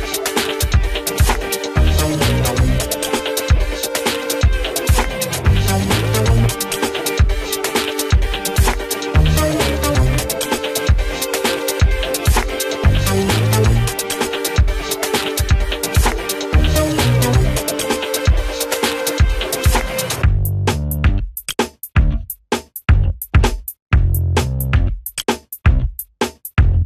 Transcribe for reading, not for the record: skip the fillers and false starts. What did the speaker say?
(no speech)